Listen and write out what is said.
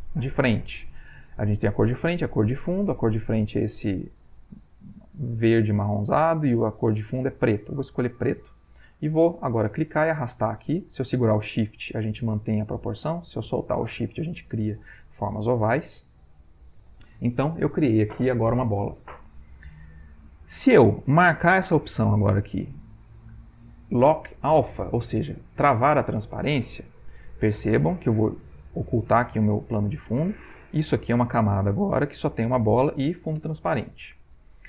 de frente. A gente tem a cor de frente, a cor de fundo. A cor de frente é esse verde marronzado e a cor de fundo é preto. Eu vou escolher preto e vou agora clicar e arrastar aqui. Se eu segurar o Shift, a gente mantém a proporção. Se eu soltar o Shift, a gente cria formas ovais. Então, eu criei aqui agora uma bola. Se eu marcar essa opção agora aqui, Lock Alpha, ou seja, travar a transparência, percebam que eu vou ocultar aqui o meu plano de fundo. Isso aqui é uma camada agora que só tem uma bola e fundo transparente.